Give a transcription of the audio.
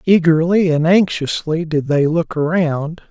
Eagerly and anxiously did they look around,